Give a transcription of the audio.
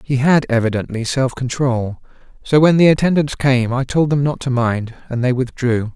He had evidently self-control, so when the attendants came I told them not to mind, and they withdrew.